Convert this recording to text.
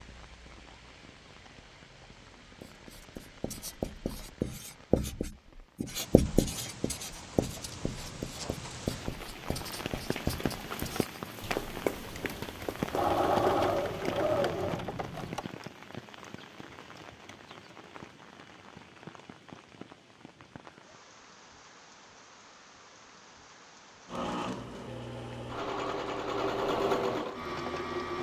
(no speech)